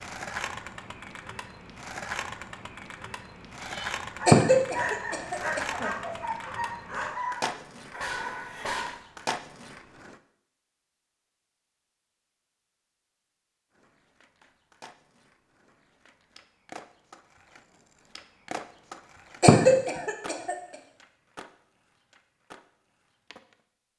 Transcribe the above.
(no speech)